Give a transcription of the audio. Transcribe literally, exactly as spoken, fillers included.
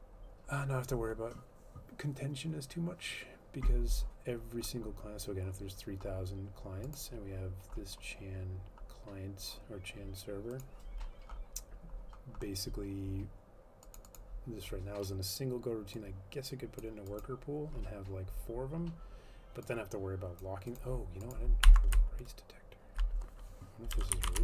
Uh, not have to worry about contention as too much, because every single client, so again, if there's three thousand clients and we have this Chan client or Chan server, basically this right now is in a single go routine. I guess I could put it in a worker pool and have like four of them, but then I have to worry about locking. Oh, you know what? I didn't have a race detector. I wonder if this is